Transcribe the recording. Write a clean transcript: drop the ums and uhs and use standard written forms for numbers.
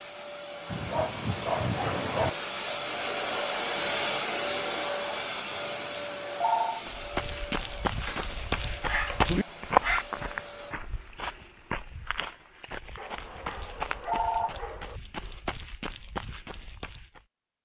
(no speech)